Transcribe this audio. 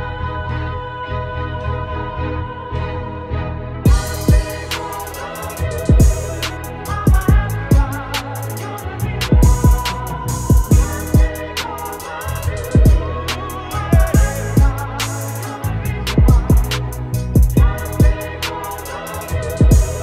(no speech)